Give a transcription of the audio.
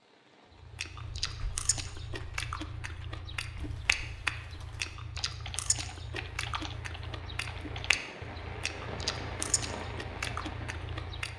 (no speech)